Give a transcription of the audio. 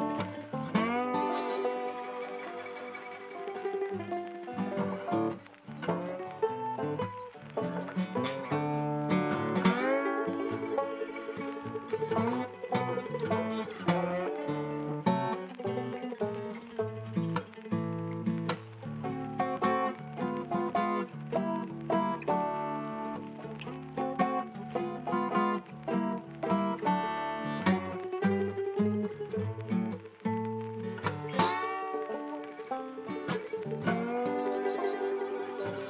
(no speech)